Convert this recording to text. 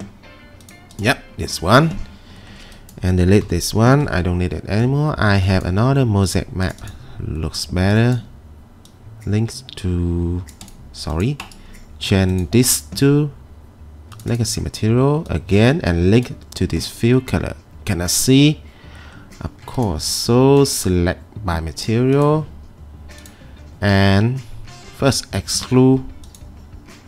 Yep, this one. And delete this one. I don't need it anymore. I have another mosaic map. Looks better. Links to... Sorry. Change this to legacy material again and link to this fill color. Can I see? Of course. So select by material and first exclude